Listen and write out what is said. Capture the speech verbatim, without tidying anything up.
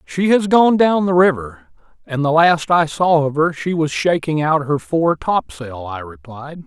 She has gone down the river, and the last I saw of her she was shaking out her fore topsail," I replied.